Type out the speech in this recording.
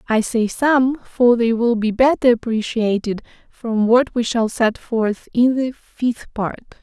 I say some, for they will be better appreciated from what we shall set forth in the 5th part.